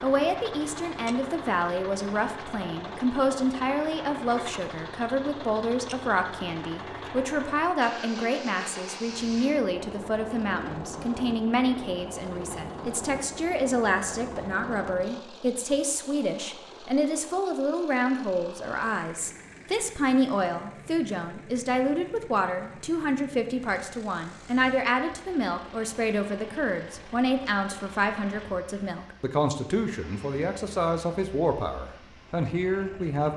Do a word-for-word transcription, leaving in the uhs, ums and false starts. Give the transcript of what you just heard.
Away at the eastern end of the valley was a rough plain, composed entirely of loaf sugar covered with boulders of rock candy, which were piled up in great masses reaching nearly to the foot of the mountains, containing many caves and recesses. Its texture is elastic but not rubbery, its taste sweetish, and it is full of little round holes or eyes. This piney oil, thujone, is diluted with water two hundred fifty parts to one, and either added to the milk or sprayed over the curds, one eighth ounce for five hundred quarts of milk. The Constitution for the exercise of his war power. And here we have